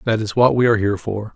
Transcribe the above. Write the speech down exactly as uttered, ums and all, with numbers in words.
That is what we are here for.